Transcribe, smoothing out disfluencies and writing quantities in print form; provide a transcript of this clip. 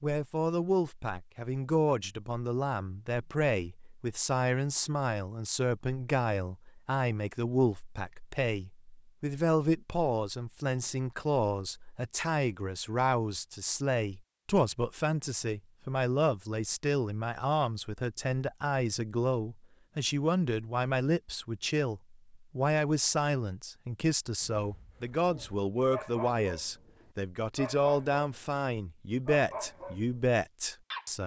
Wherefore the wolf pack, having gorged upon the lamb, their prey, with siren's smile and serpent guile, I make the wolf pack pay. With velvet paws and flensing claws, a tigress roused to slay. 'Twas but fantasy, for my love lay still in my arms with her tender eyes aglow, and she wondered why my lips were chill, why I was silent, and kissed her so. The gods will work the wires, they've got it all down fine, you bet, you bet.